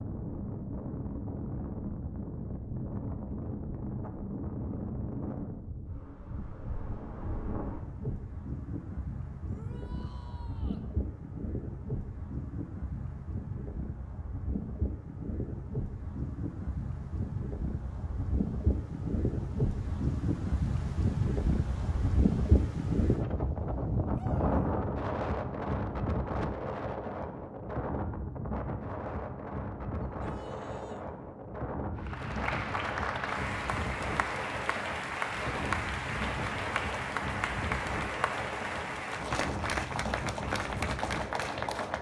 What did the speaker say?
(no speech)